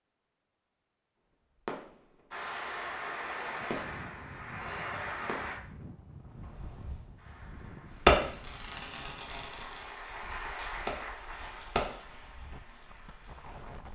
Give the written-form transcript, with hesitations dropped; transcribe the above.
(no speech)